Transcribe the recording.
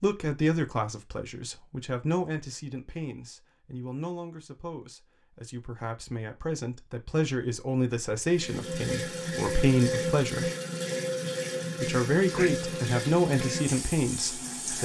Look at the other class of pleasures, which have no antecedent pains, and you will no longer suppose, as you perhaps may at present, that pleasure is only the cessation of pain, or pain of pleasure, which are very great and have no antecedent pains,